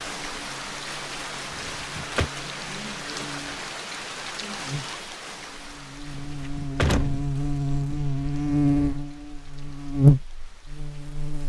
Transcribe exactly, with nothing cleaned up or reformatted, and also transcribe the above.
(no speech)